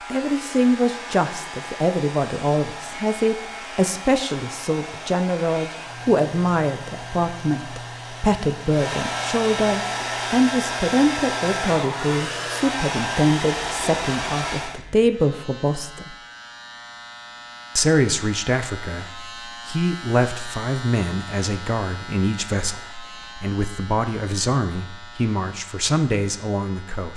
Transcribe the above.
Everything was just as everybody always has it, especially so the general, who admired the apartment, patted Bergen's shoulder, and with parental authority superintended the setting out of the table for Boston. Sirius reached Africa. He left 5 men as a guard in each vessel, and with the body of his army, he marched for some days along the coast.